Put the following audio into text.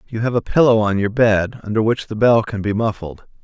You have a pillow on your bed under which the bell can be muffled.